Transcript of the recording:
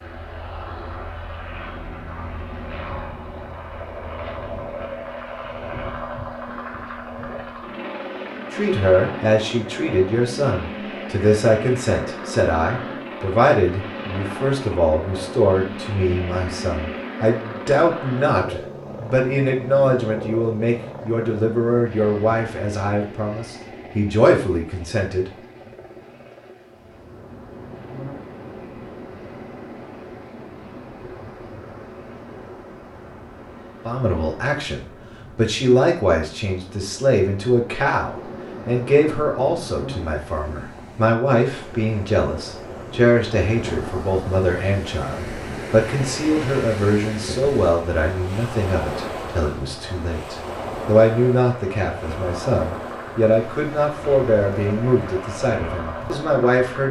Treat her as she treated your son. To this I consent, said I, provided you first of all restore to me my son. I doubt not, but in acknowledgment you will make your deliverer your wife as I have promised. He joyfully consented. Abominable action! But she likewise changed the slave into a cow, and gave her also to my farmer. My wife, being jealous, cherished a hatred for both mother and child, but concealed her aversion so well that I knew nothing of it till it was too late. Though I knew not the calf was my son, yet I could not forbear being moved at the sight of him. As my wife heard